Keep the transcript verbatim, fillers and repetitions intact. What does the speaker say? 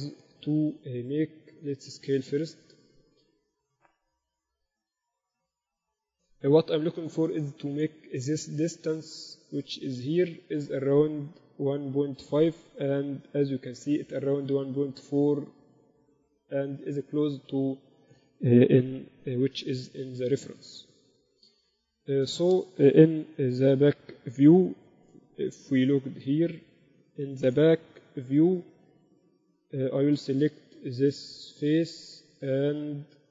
to uh, make let's scale first. Uh, what I'm looking for is to make this distance, which is here, is around one point five, and as you can see it around one point four, and is close to uh, in uh, which is in the reference. Uh, so uh, in the back view, if we look here in the back view, uh, I will select this face and